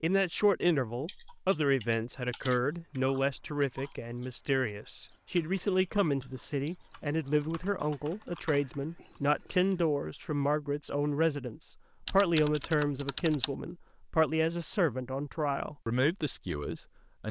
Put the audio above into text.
In that short interval, other events had occurred no less terrific and mysterious. She had recently come into the city, and had lived with her uncle, a tradesman, not 10 doors from Margaret's own residence, partly on the terms of a kinswoman, partly as a servant on trial. Remove the skewers, and